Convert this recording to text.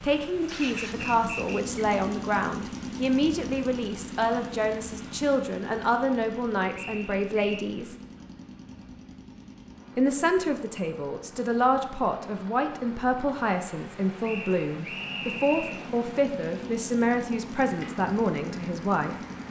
Taking the keys of the castle, which lay on the ground, he immediately released Earl of Jonas's children and other noble knights and brave ladies. In the centre of the table stood a large pot of white and purple hyacinths in full bloom, the 4th or 5th of Mr. Merrithew's presents that morning to his wife.